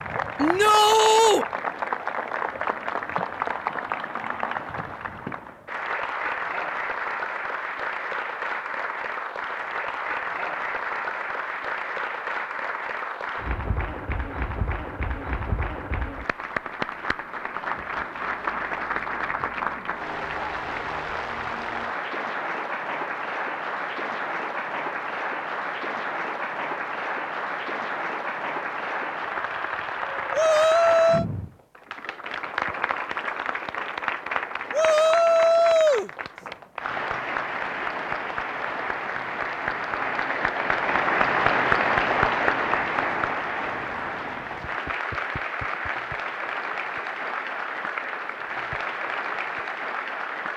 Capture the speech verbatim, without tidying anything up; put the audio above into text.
No!